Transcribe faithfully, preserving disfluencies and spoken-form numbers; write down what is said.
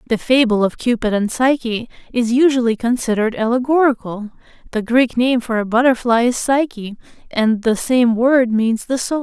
The fable of Cupid and Psyche is usually considered allegorical. The Greek name for a butterfly is Psyche, and the same word means the soul.